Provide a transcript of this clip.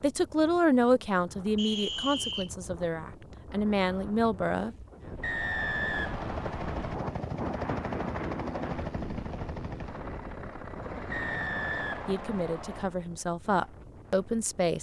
They took little or no account of the immediate consequences of their act, and a man like Milburgh he had committed to cover himself up. Open space.